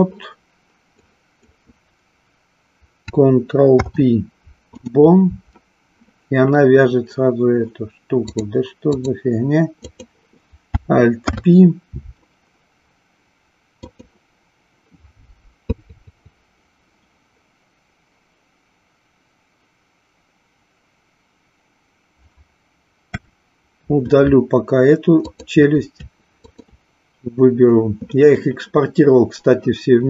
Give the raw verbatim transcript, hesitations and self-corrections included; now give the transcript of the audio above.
контрол пи, бом, и она вяжет сразу эту штуку. Да что за фигня? Alt P. Удалю пока эту челюсть, выберу. Я их экспортировал, кстати, все вместе.